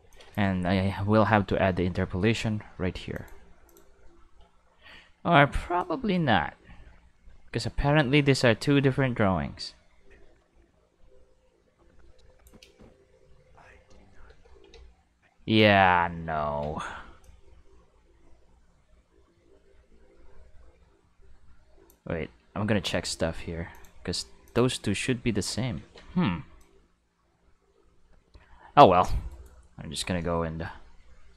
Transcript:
and I will have to add the interpolation right here. Or probably not, because apparently these are two different drawings. Yeah, no. Wait, I'm gonna check stuff here, because those two should be the same. Oh well, I'm just gonna go and